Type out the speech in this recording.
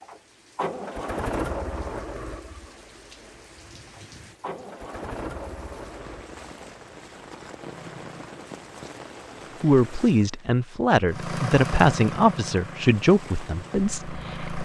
who were pleased and flattered that a passing officer should joke with them.